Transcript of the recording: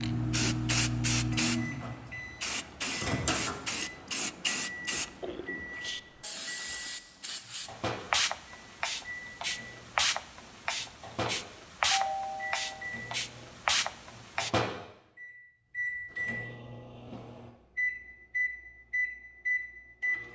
(no speech)